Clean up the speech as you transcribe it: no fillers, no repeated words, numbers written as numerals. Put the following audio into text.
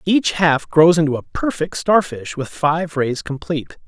Each half grows into a perfect starfish with 5 rays complete.